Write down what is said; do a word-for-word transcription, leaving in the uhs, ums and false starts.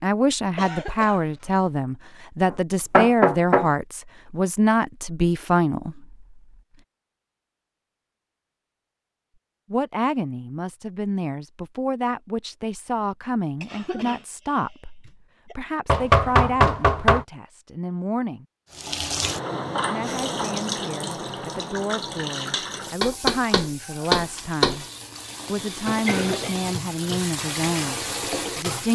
I wish I had the power to tell them that the despair of their hearts was not to be final. What agony must have been theirs before that which they saw coming and could not stop? Perhaps they cried out in protest and in warning. And as I stand here at the door of glory, I look behind me for the last time. It was a time when each man had a name of his own, distinct